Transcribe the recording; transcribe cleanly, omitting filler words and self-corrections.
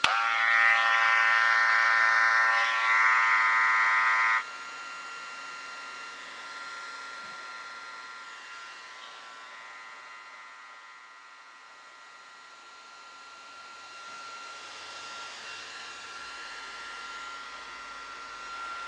(no speech)